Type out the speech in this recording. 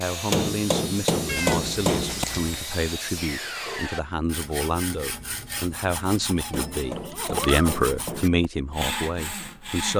how humbly and submissively Marsilius was coming to pay the tribute into the hands of Orlando, and how handsome it would be of the Emperor to meet him halfway, and so